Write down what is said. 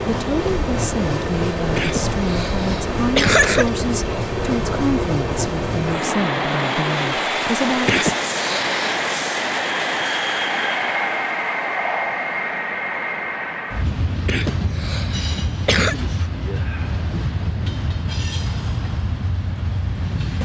The total descent made by the stream from its highest sources to its confluence with the Merced above the river was about